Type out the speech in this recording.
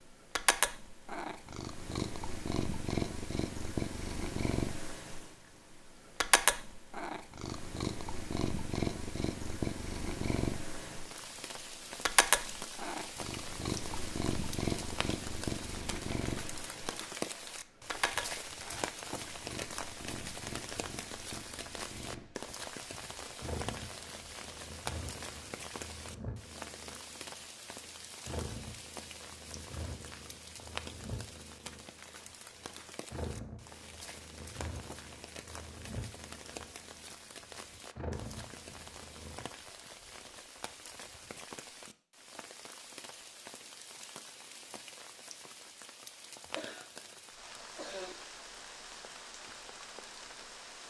(no speech)